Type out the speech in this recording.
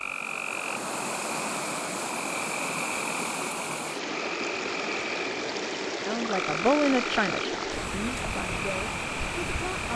Sounds like a bull in a china shop.